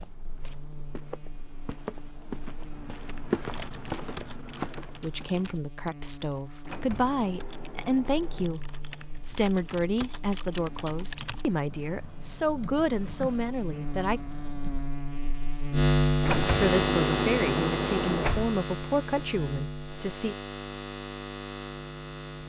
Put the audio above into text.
which came from the cracked stove. "Goodbye, and thank you," stammered Bertie as the door closed. "My dear, so good and so mannerly that I..." For this was a fairy who had taken the form of a poor countrywoman to see